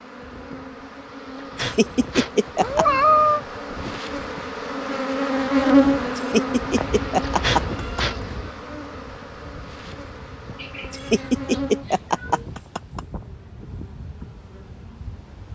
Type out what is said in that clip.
(no speech)